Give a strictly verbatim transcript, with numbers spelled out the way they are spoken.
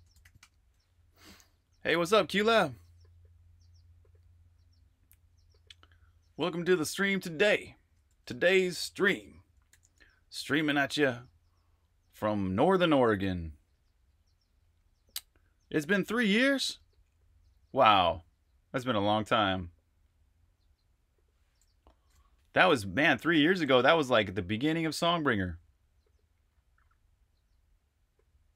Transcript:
Hey, what's up, Q-Lab? Welcome to the stream today. Today's stream. Streaming at you from Northern Oregon. It's been three years? Wow. That's been a long time. That was, man, three years ago. That was like at the beginning of Songbringer.